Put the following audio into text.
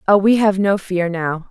Oh, we have no fear now.